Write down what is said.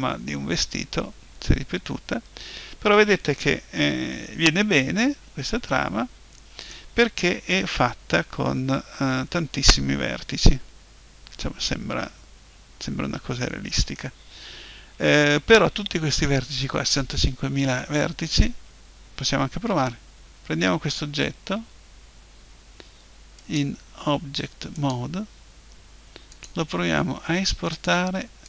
ma di un vestito, si è ripetuta, però vedete che viene bene questa trama perché è fatta con tantissimi vertici, diciamo, sembra una cosa realistica, però tutti questi vertici qua, 65.000 vertici, possiamo anche provare. Prendiamo questo oggetto in Object Mode, lo proviamo a esportare